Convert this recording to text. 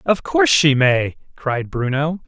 "Of course she may!" cried Bruno.